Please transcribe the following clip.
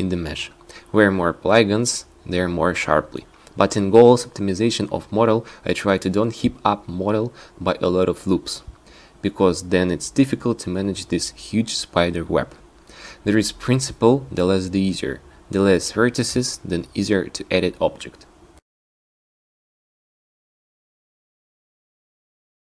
in the mesh. Where more polygons, there more sharply. But in goals optimization of model, I try to don't heap up model by a lot of loops, because then it's difficult to manage this huge spider web. There is principle, the less the easier. The less vertices, then easier to edit object.